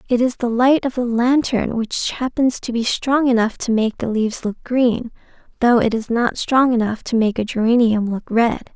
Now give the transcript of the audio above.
It is the light of the lantern which happens to be strong enough to make the leaves look green, though it is not strong enough to make a geranium look red.